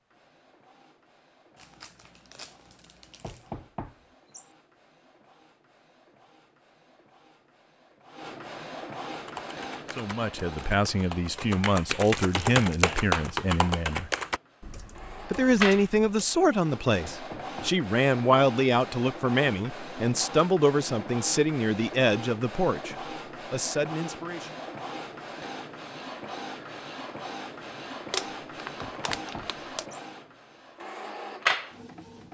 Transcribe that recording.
So much had the passing of these few months altered him in appearance and in manner. But there isn't anything of the sort on the place. She ran wildly out to look for Mammy and stumbled over something sitting near the edge of the porch. A sudden inspiration.